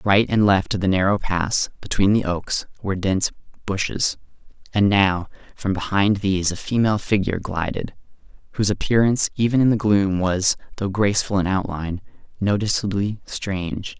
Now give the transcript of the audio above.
Right and left of the narrow pass between the oaks were dense bushes, and now, from behind these, a female figure glided, whose appearance, even in the gloom, was, though graceful in outline, noticeably strange.